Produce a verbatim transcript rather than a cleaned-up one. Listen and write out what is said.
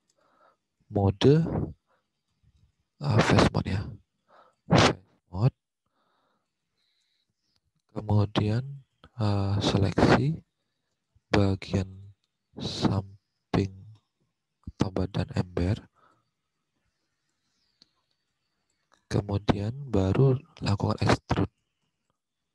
mode uh, face mode ya, face mode, kemudian uh, seleksi bagian samping atau badan ember, kemudian baru lakukan extrude.